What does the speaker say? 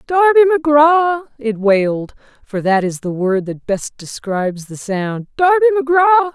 "Darby McGraw!" it wailed, for that is the word that best describes the sound. "Darby McGraw!